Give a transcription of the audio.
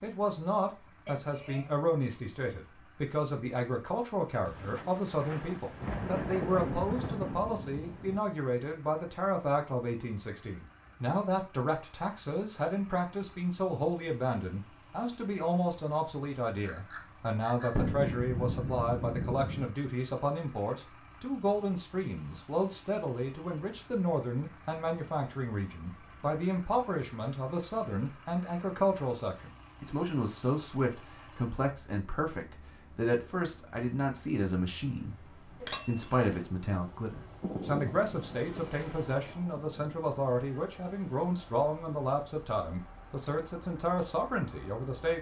It was not, as has been erroneously stated, because of the agricultural character of the Southern people that they were opposed to the policy inaugurated by the Tariff Act of 1816. Now that direct taxes had in practice been so wholly abandoned as to be almost an obsolete idea, and now that the Treasury was supplied by the collection of duties upon imports, two golden streams flowed steadily to enrich the northern and manufacturing region by the impoverishment of the southern and agricultural section. Its motion was so swift, complex, and perfect that at first I did not see it as a machine, in spite of its metallic glitter. Some aggressive states obtained possession of the central authority which, having grown strong in the lapse of time, asserts its entire sovereignty over the state.